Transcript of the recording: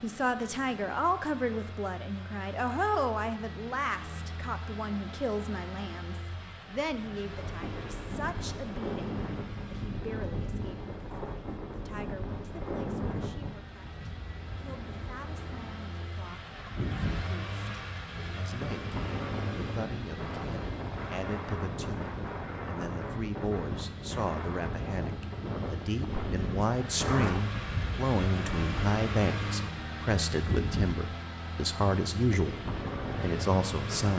He saw the tiger all covered with blood, and he cried, "Oh-ho! I have at last caught the one who kills my lambs." Then he gave the tiger such a beating that he barely escaped with his life. The tiger went to the place where the sheep were kept, killed the fattest lamb in the flock, and set a feast. As night came, the thudding of the cannon added to the tumult, and then the three boys saw the Rappahannock, a deep and wide stream flowing between high banks crested with timber, as hard as usual, and it's also silent.